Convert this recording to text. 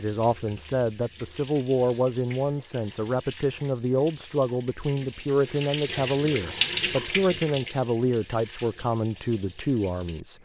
It is often said that the Civil War was in one sense a repetition of the old struggle between the Puritan and the Cavalier, but Puritan and Cavalier types were common to the two armies.